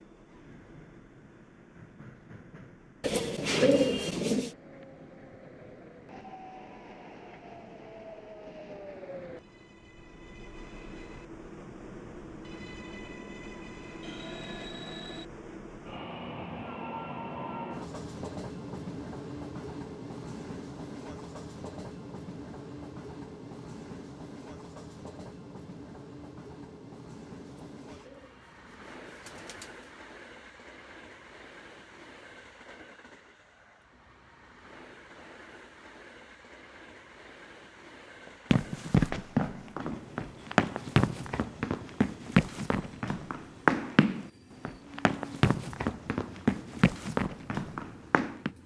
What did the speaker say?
(no speech)